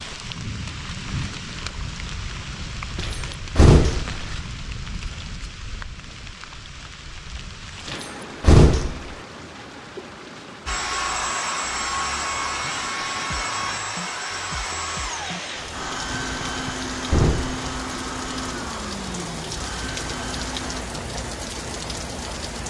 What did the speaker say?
(no speech)